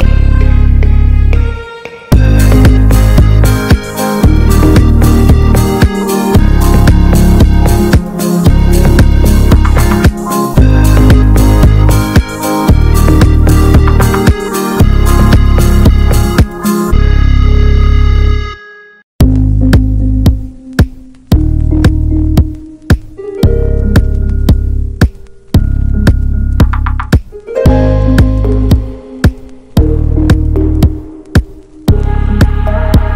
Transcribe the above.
(no speech)